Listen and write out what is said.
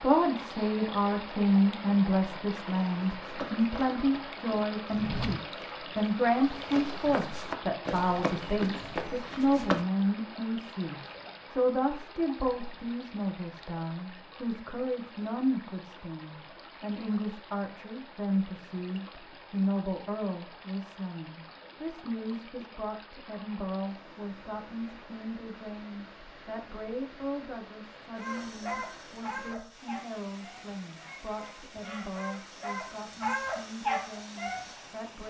God save our King, and bless this land in plenty, joy, and peace, and grant henceforth that foul debate which noble men may see. So thus did both these nobles die, whose courage none could stand. An English archer then perceived the noble Earl was slain. This news was brought to Edinburgh, where Scotland's king did reign. That brave Earl Douglas suddenly was with an arrow slain. Brought to Edinburgh, where Scotland's king did reign. That brave